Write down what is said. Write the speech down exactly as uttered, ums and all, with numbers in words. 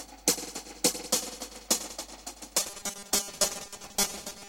(no speech)